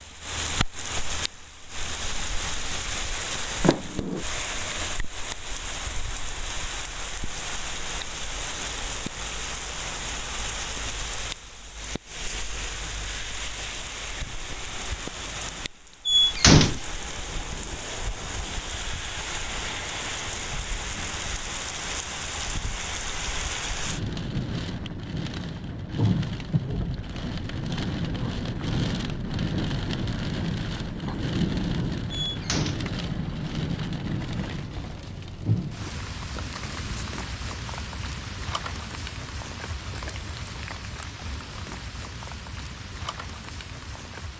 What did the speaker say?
(no speech)